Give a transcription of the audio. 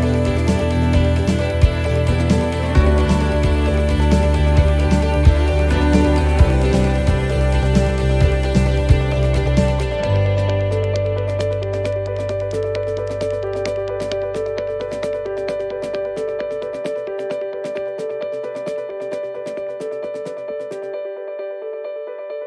(no speech)